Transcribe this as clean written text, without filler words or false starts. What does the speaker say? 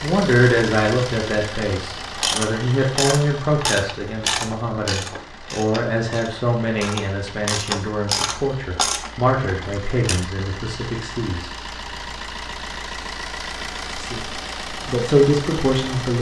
I wondered as I looked at that face whether he had formally protested against the Mohammedan, or, as have so many in the Spanish endurance of torture, martyred by pagans in the Pacific seas. But so disproportionate